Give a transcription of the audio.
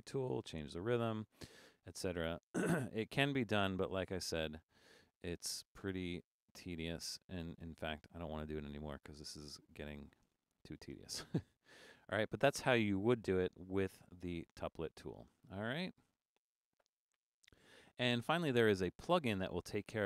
tool, change the rhythm, etc. It can be done, but like I said, it's pretty tedious, and in fact, I don't want to do it anymore because this is getting too tedious. All right, but that's how you would do it with the Tuplet tool. All right. And finally, there is a plugin that will take care